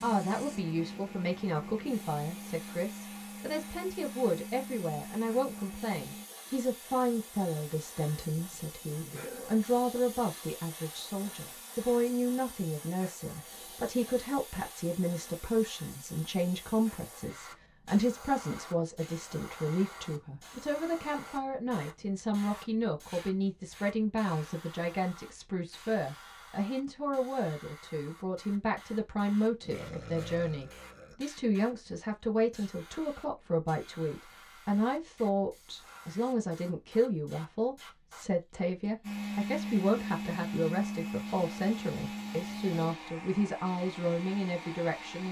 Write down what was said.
"Ah, that would be useful for making our cooking fire," said Chris. "But there's plenty of wood everywhere, and I won't complain." "He's a fine fellow, this Denton," said he, "and rather above the average soldier." The boy knew nothing of nursing, but he could help Patsy administer potions and change compresses, and his presence was a distinct relief to her. But over the campfire at night, in some rocky nook or beneath the spreading boughs of a gigantic spruce fir, a hint or a word or two brought him back to the prime motive of their journey. "These two youngsters have to wait until 2 o'clock for a bite to eat, and I thought, as long as I didn't kill you, Raffle," said Tavia, "I guess we won't have to have you arrested for false entering." Soon after, with his eyes roaming in every direction